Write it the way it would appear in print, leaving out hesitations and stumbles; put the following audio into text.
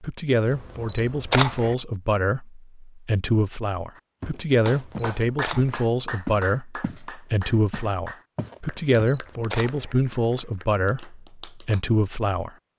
Put together 4 tablespoonfuls of butter and 2 of flour. Put together 4 tablespoonfuls of butter and 2 of flour. Put together 4 tablespoonfuls of butter and 2 of flour.